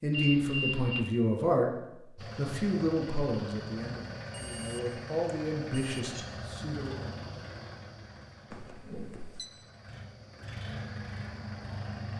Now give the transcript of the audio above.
Indeed, from the point of view of art, the few little poems at the end of it, with all the ambitious pseudo.